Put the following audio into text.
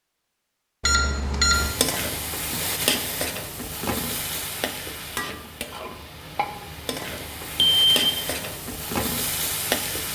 (no speech)